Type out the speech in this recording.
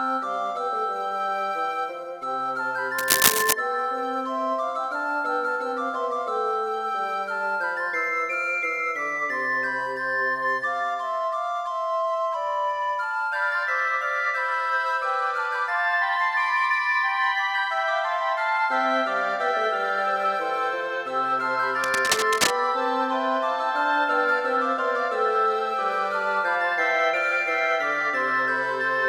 (no speech)